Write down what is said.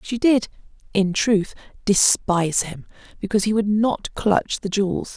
She did, in truth, despise him, because he would not clutch the jewels.